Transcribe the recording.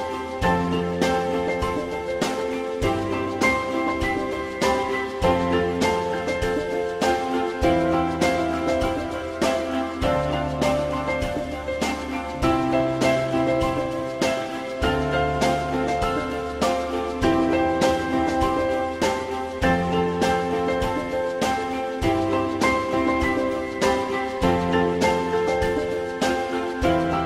(no speech)